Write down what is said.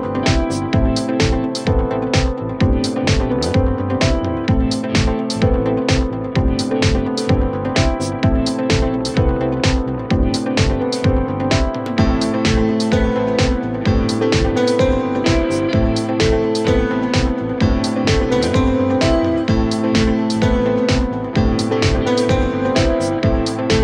(no speech)